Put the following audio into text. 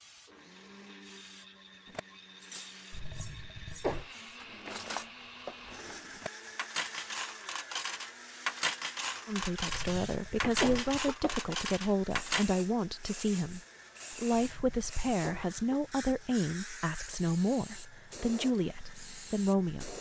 One pretext or other, because he is rather difficult to get hold of, and I want to see him. Life with this pair has no other aim, asks no more, than Juliet, than Romeo.